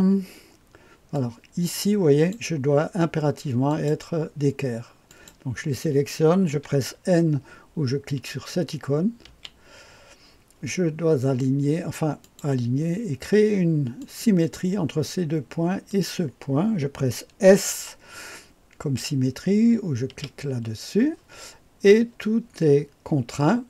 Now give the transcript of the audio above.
Alors ici, vous voyez, je dois impérativement être d'équerre. Donc je les sélectionne, je presse N ou je clique sur cette icône. Je dois aligner et créer une symétrie entre ces deux points et ce point. Je presse S comme symétrie ou je clique là-dessus et tout est contraint.